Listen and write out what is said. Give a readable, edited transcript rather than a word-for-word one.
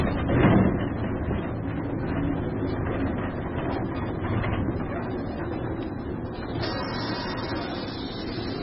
(no speech)